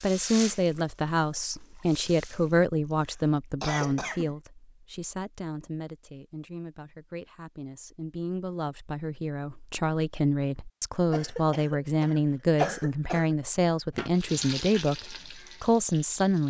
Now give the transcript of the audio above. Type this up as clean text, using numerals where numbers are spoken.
But as soon as they had left the house, and she had covertly watched them up the brow in the field, she sat down to meditate and dream about her great happiness in being beloved by her hero, Charlie Kinraid. Closed while they were examining the goods and comparing the sales with the entries in the daybook, Coulson suddenly